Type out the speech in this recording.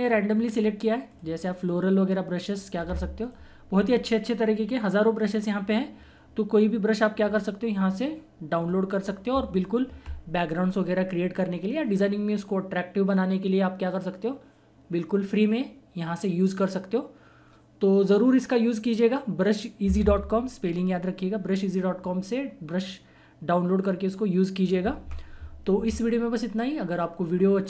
Randomly select किया है। जैसे आप फ्लोरल वगैरह ब्रशेस क्या कर सकते हो, बहुत ही अच्छे तरीके के हज़ारों ब्रशेस यहाँ पे हैं। तो कोई भी ब्रश आप क्या कर सकते हो, यहाँ से डाउनलोड कर सकते हो और बिल्कुल बैकग्राउंड्स वगैरह क्रिएट करने के लिए या डिज़ाइनिंग में उसको अट्रैक्टिव बनाने के लिए आप क्या कर सकते हो, बिल्कुल फ्री में यहाँ से यूज़ कर सकते हो। तो ज़रूर इसका यूज़ कीजिएगा। brusheasy.com, स्पेलिंग याद रखिएगा, brusheasy.com से ब्रश डाउनलोड करके उसको यूज़ कीजिएगा। तो इस वीडियो में बस इतना ही। अगर आपको वीडियो